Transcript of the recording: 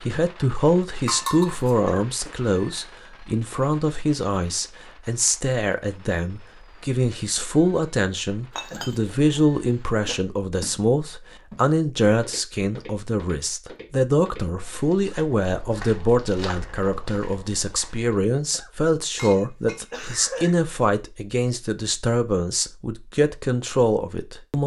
He had to hold his 2 forearms close in front of his eyes and stare at them, giving his full attention to the visual impression of the smooth, uninjured skin of the wrist. The doctor, fully aware of the borderline character of this experience, felt sure that his inner fight against the disturbance would get control of it.